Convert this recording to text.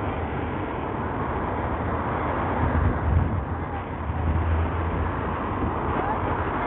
(no speech)